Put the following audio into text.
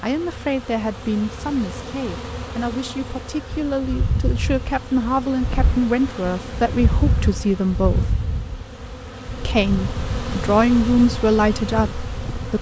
I am afraid there had been some mistake, and I wish you particularly to assure Captain Harville and Captain Wentworth that we hope to see them both." Came. The drawing rooms were lighted up. The